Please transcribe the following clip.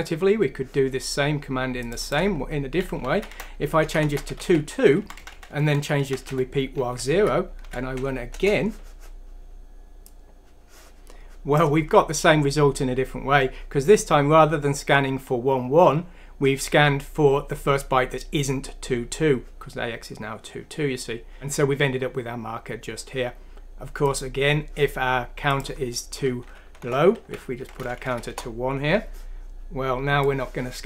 Alternatively, we could do this same command in a different way. If I change this to 2 and then change this to repeat while 0 and I run it again, well, we've got the same result in a different way, because this time rather than scanning for 1 1, we've scanned for the first byte that isn't 2 2, because AX is now 2 2, you see, and so we've ended up with our marker just here. Of course, again, if our counter is too low, if we just put our counter to 1 here, well, now we're not going to